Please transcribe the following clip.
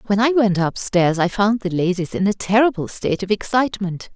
When I went upstairs, I found the ladies in a terrible state of excitement.